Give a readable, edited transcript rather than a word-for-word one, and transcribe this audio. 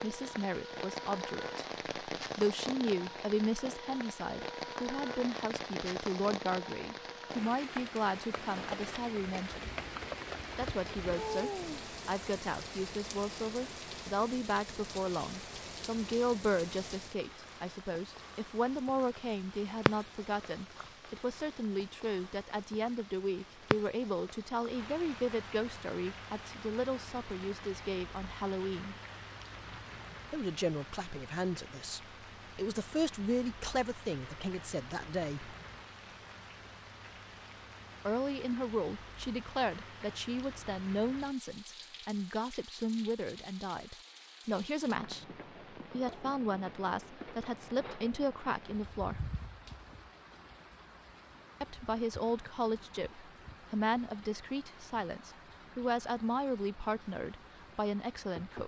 Mrs. Merrick was obdurate, though she knew of a Mrs. Handyside who had been housekeeper to Lord Gargrave, who might be glad to come at the Savareen mansion. "That's what he wrote, sir. I've got out, Eustace Borlsover, and I'll be back before long. Some gaol bird just escaped, I suppose." If when the morrow came they had not forgotten, it was certainly true that at the end of the week they were able to tell a very vivid ghost story at the little supper Eustace gave on Hallowe'en. There was a general clapping of hands at this. It was the first really clever thing the King had said that day. Early in her rule she declared that she would stand no nonsense, and gossip soon withered and died. "No, here's a match." He had found one at last that had slipped into a crack in the floor. Kept by his old college joke, a man of discreet silence, who was admirably partnered by an excellent cook.